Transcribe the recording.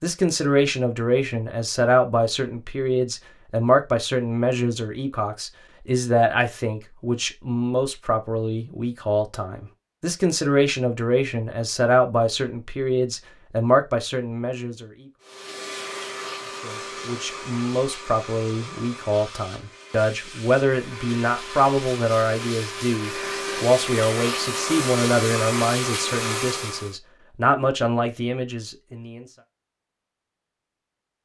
This consideration of duration as set out by certain periods and marked by certain measures or epochs is that, I think, which most properly we call time. This consideration of duration as set out by certain periods and marked by certain measures or epochs, which most properly we call time. Judge whether it be not probable that our ideas do, whilst we are awake, succeed one another in our minds at certain distances, not much unlike the images in the inside.